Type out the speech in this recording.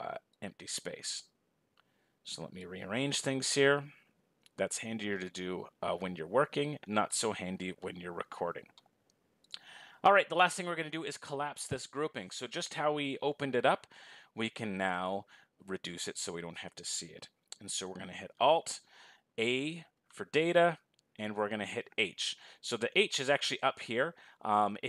empty space. So let me rearrange things here. That's handier to do when you're working, not so handy when you're recording. All right, the last thing we're going to do is collapse this grouping. So just how we opened it up, we can now reduce it so we don't have to see it. And so we're going to hit Alt, A for data, and we're going to hit H. So the H is actually up here.